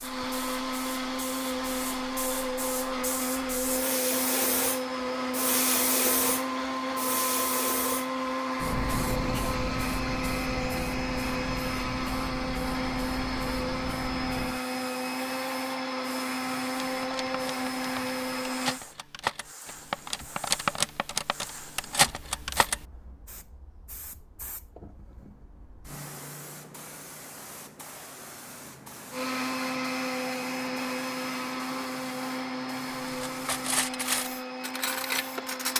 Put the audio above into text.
(no speech)